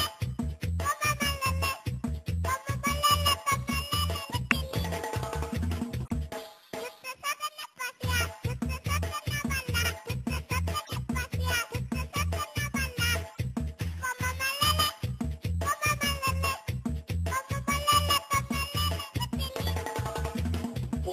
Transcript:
(no speech)